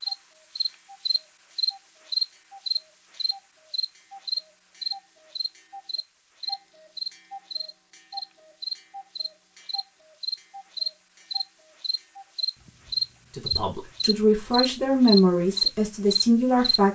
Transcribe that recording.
to the public. Should refresh their memories as to the singular fact